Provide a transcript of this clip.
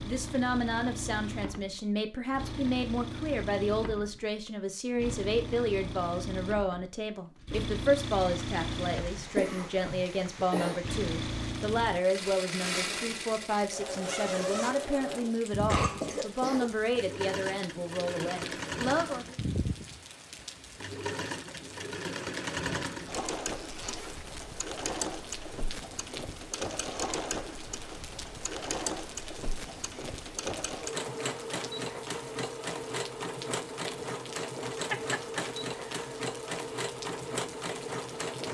This phenomenon of sound transmission may perhaps be made more clear by the old illustration of a series of 8 billiard balls in a row on a table. If the first ball is tapped lightly, striking gently against ball number 2, the latter, as well as numbers 3, 4, 5, 6, and 7, will not apparently move at all, but ball number 8 at the other end will roll away. Love or...